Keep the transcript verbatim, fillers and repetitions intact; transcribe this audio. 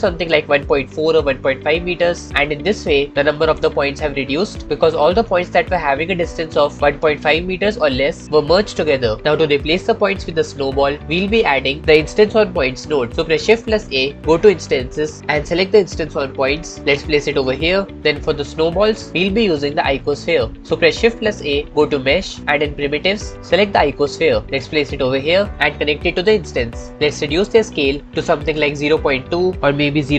something like one point four or one point five meters, and in this way the number of the points have reduced because all the points that were having a distance of one point five meters or less were merged together. Now to replace the points with the snowball, we'll be adding the instance on points node. So press Shift plus A, go to instances and select the instance on points. Let's place it over here. Then for the snowballs, we'll be using the icosphere. So press Shift plus A, go to mesh and in primitives, select the icosphere. Let's place it over here and connect it to the instance. Let's reduce their scale to something like zero point two or maybe zero